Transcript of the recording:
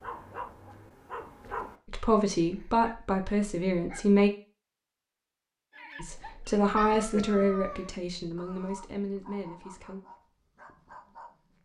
poverty, but by perseverance he made to the highest literary reputation among the most eminent men of his country.